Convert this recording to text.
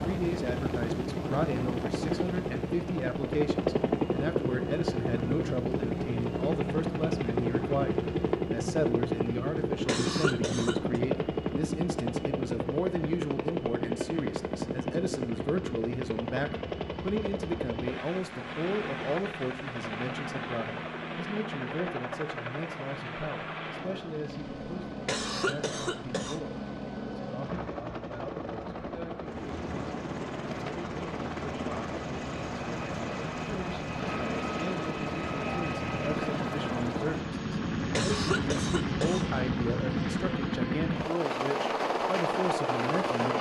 3 days advertisements brought in over 650 applications, and afterward Edison had no trouble in obtaining all the first-class men he required as settlers in the artificial vicinity he was creating. In this instance, it was of more than usual import and seriousness, as Edison was virtually his own backer, putting into the company almost the whole of all the fortune his inventions had brought him. His nature revolted at such an immense loss of power, especially as he proposed to be born. The old idea of constructing gigantic worlds which, by the force of momentum, would